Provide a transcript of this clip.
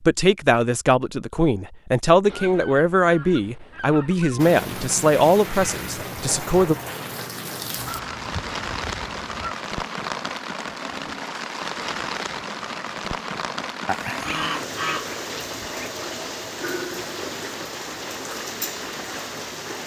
But take thou this goblet to the queen, and tell the king that wherever I be, I will be his man, to slay all oppressors, to succor the...